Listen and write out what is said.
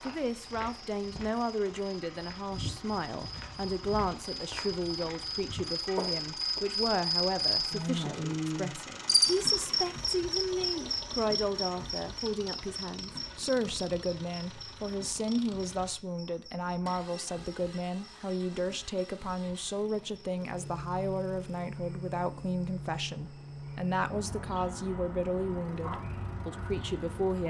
To this, Ralph deigned no other rejoinder than a harsh smile and a glance at the shrivelled old creature before him, which were, however, sufficiently expressive. "He suspects even me," cried old Arthur, holding up his hands. "Sir," said a good man, "for his sin he was thus wounded, and I marvel," said the good man, "how you durst take upon you so rich a thing as the high order of knighthood without clean confession. And that was the cause ye were bitterly wounded." Old creature before him